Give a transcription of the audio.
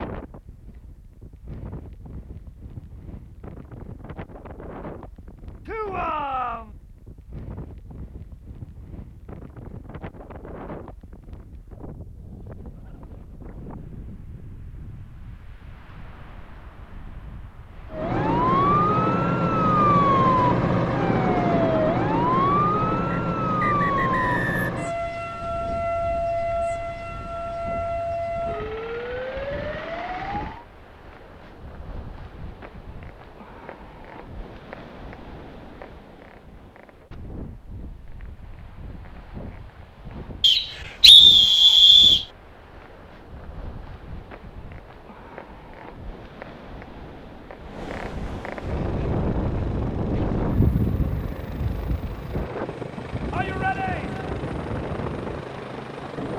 (no speech)